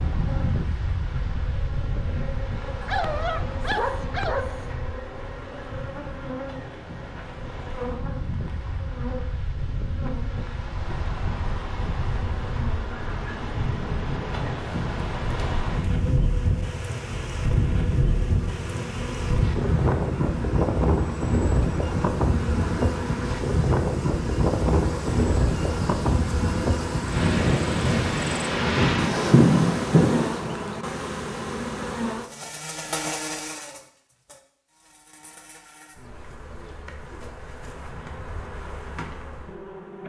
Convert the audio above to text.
(no speech)